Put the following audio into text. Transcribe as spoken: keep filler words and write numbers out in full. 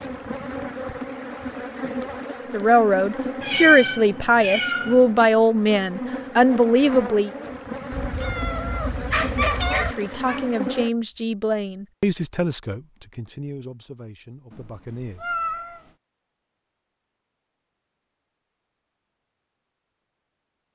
The railroad, curiously pious, ruled by old man, unbelievably talking of James G. Blaine. He used his telescope to continue his observation of the buccaneers.